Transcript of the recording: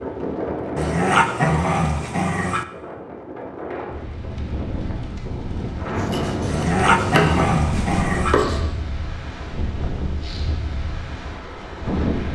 (no speech)